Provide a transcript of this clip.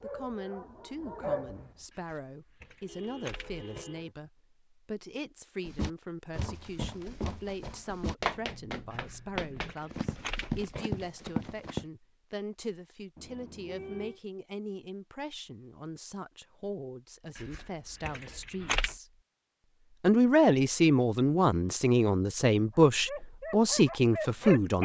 The common, too common, sparrow is another fearless neighbour, but its freedom from persecution, of late somewhat threatened by sparrow clubs, is due less to affection than to the futility of making any impression on such hordes as infest our streets. And we rarely see more than one singing on the same bush, or seeking for food on